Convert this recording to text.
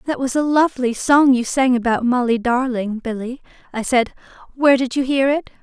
"That was a lovely song you sang about Molly Darling, Billy," I said. "Where did you hear it?"